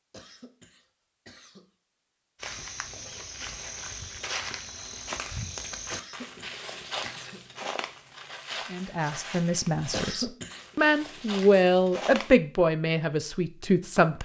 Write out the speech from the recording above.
and asked the Miss Masters. Man, well, a big boy may have a sweet tooth sometimes.